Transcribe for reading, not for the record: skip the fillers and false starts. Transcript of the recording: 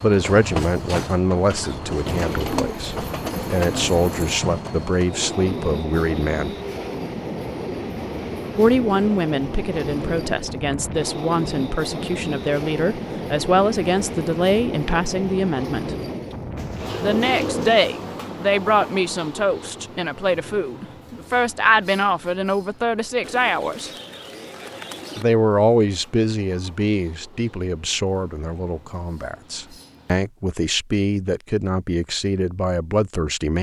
But his regiment went unmolested to a camping place, and its soldiers slept the brave sleep of wearied man. 41 women picketed in protest against this wanton persecution of their leader, as well as against the delay in passing the amendment. The next day, they brought me some toast and a plate of food. The first I'd been offered in over 36 hours. They were always busy as bees, deeply absorbed in their little combats, with a speed that could not be exceeded by a bloodthirsty man.